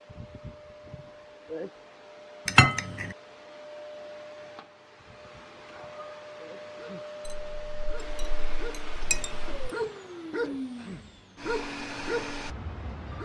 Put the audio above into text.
Good.